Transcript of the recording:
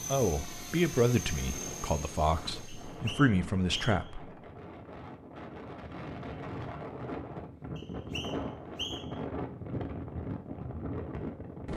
"Oh, be a brother to me," called the fox, "and free me from this trap."